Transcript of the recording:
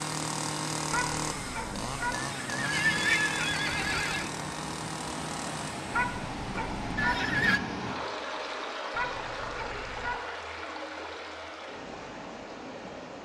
(no speech)